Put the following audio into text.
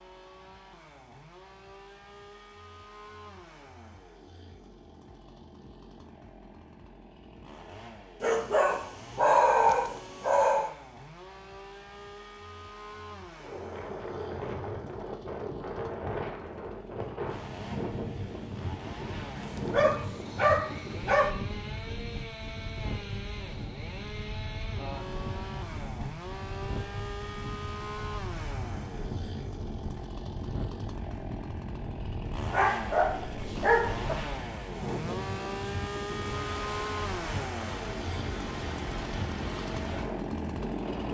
(no speech)